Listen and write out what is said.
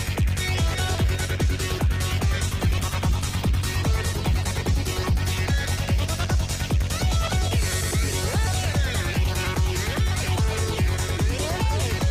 (no speech)